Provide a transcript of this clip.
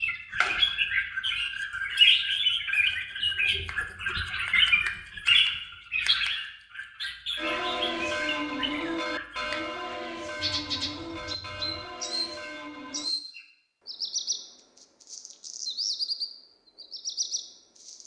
(no speech)